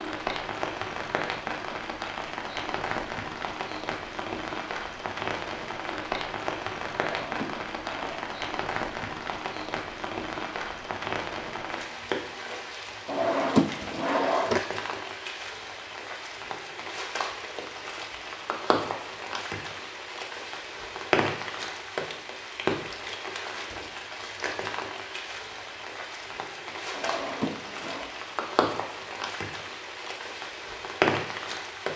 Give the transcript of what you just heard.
(no speech)